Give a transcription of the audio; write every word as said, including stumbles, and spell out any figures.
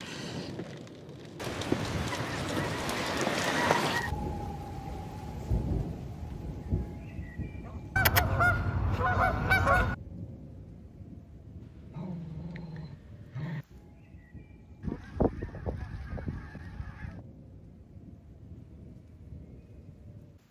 (no speech)